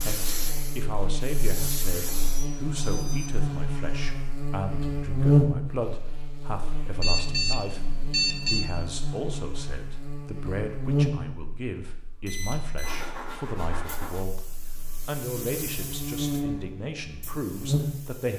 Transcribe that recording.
that if our Saviour has said, "Whoso eateth my flesh and drinketh my blood hath everlasting life," he has also said, "The bread which I will give is my flesh for the life of the world." And your ladyship's just indignation proves that they